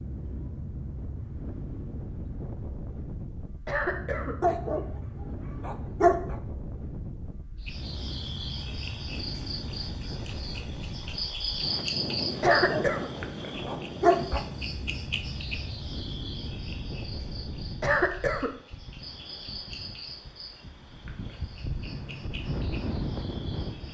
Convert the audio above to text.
(no speech)